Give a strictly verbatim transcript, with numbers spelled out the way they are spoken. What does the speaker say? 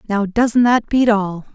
Now doesn't that beat all?